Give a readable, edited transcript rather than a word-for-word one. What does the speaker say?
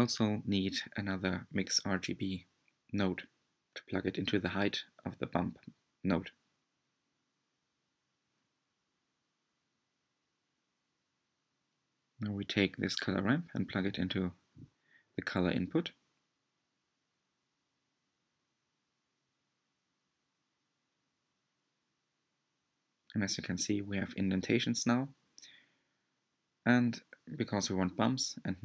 We also need another Mix RGB node to plug it into the height of the bump node. Now we take this color ramp and plug it into the color input. And as you can see, we have indentations now. And because we want bumps and